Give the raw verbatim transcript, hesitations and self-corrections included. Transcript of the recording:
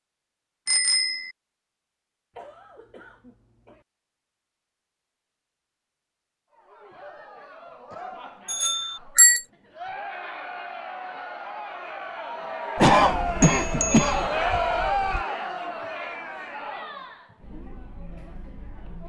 (no speech)